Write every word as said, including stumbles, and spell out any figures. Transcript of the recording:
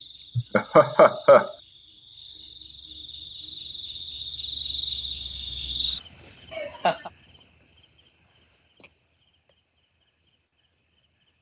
(no speech)